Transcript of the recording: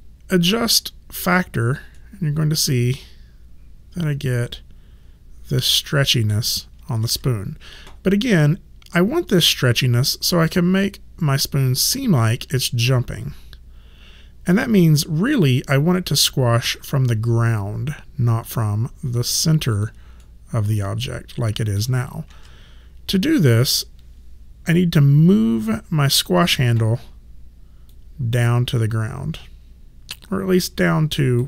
adjust factor, and you're going to see that I get this stretchiness on the spoon. But again, I want this stretchiness so I can make my spoon seem like it's jumping. And that means really I want it to squash from the ground, not from the center of the object like it is now. To do this, I need to move my squash handle down to the ground, or at least down to